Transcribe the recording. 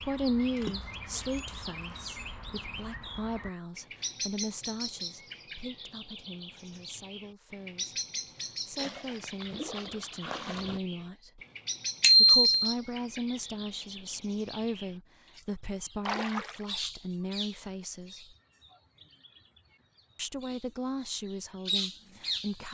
What a new, sweet face, with black eyebrows and moustaches, peeped up at him from her sable furs, so close and yet so distant in the moonlight. The corked eyebrows and moustaches were smeared over the perspiring, flushed and merry faces. She pushed away the glass she was holding and